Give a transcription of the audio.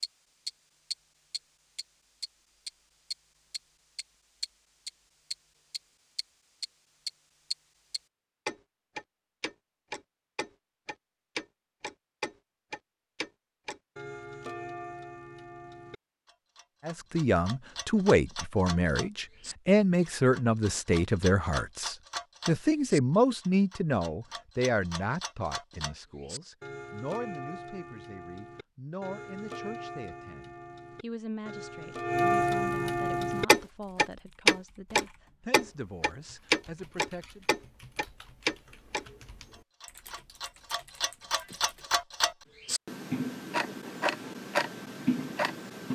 Ask the young to wait before marriage and make certain of the state of their hearts. The things they most need to know, they are not taught in the schools, nor in the newspapers they read, nor in the church they attend. He was a magistrate, and he found out that it was not the fall that had caused the death. Hence divorce as a protection.